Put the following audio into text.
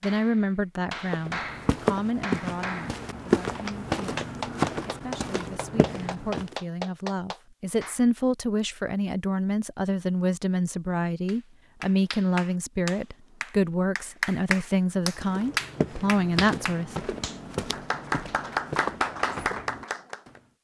Then I remembered that ground, common and broad enough without any feeling, especially the sweet and important feeling of love. Is it sinful to wish for any adornments other than wisdom and sobriety, a meek and loving spirit, good works, and other things of the kind? Plowing and that sort of thing.